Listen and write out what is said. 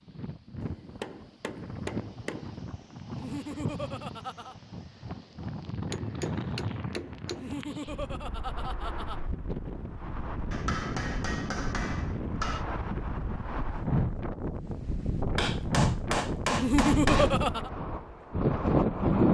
(no speech)